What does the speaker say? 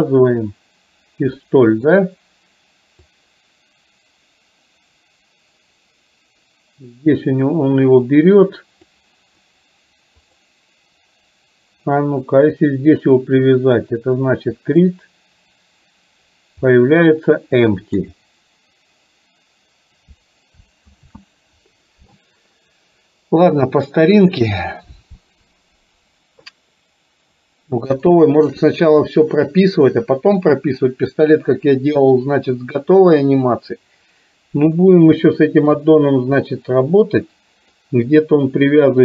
Показываем пистоль, да? Здесь он его берет. А ну-ка, если здесь его привязать, это значит крит. Появляется empty. Ладно, по старинке. Ну, готовый. Может сначала все прописывать, а потом прописывать пистолет, как я делал, значит, с готовой анимацией. Ну, будем еще с этим аддоном, значит, работать. Где-то он привязывает.